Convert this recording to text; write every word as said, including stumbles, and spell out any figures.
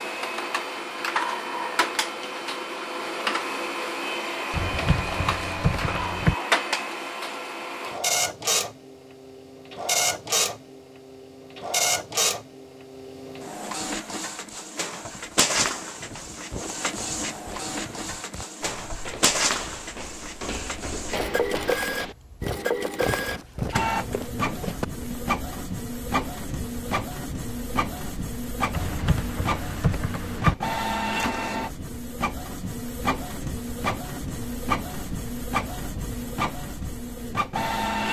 (no speech)